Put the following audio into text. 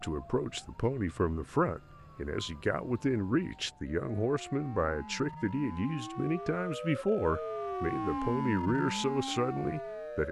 to approach the pony from the front, and as he got within reach, the young horseman, by a trick that he had used many times before, made the pony rear so suddenly